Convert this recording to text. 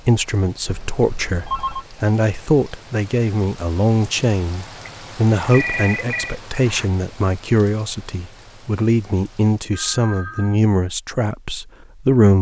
instruments of torture, and I thought they gave me a long chain, in the hope and expectation that my curiosity would lead me into some of the numerous traps the room